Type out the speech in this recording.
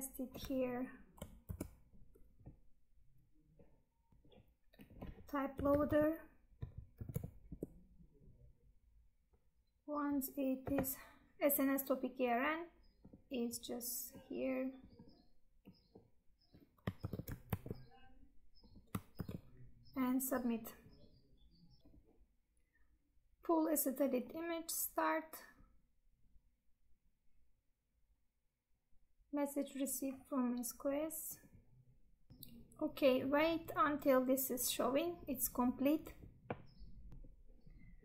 paste it here. Type loader. Once it is SNS topic ERN, it's just here. And submit. Pull asset edit image, start. Message received from SQS. Okay, wait until this is showing, it's complete.